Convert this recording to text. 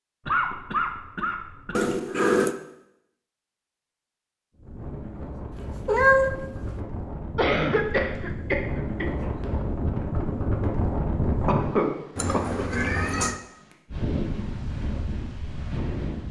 (no speech)